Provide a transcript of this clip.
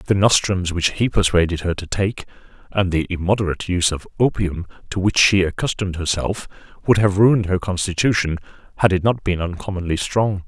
the nostrums which he persuaded her to take, and the immoderate use of opium to which she accustomed herself, would have ruined her constitution had it not been uncommonly strong.